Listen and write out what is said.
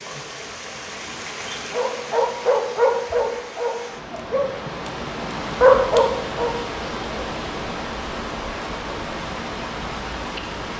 (no speech)